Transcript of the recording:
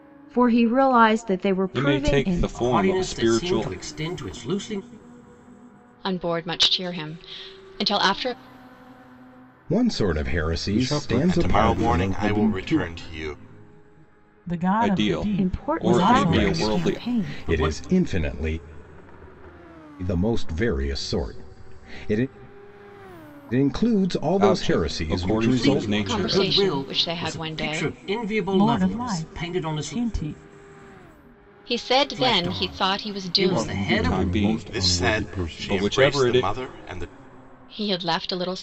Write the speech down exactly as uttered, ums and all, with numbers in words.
for he realized that they were proving you may take the form of a spiritual to extend to its loosely unboard much cheer him until after one sort of heresy stands tomorrow morning I will return to you. The God ideal, of the deep, or it may be a worldly. It is infinitely the most various sort. It, it includes all those heresies which result in nature. Conversation which they had one day. Of enviable Lord of life painted on his inti. He said then he thought he was doomed. He was the head of being this said, but whichever it is, he had left a little